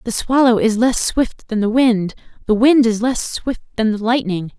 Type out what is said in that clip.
The swallow is less swift than the wind is less swift than the lightning.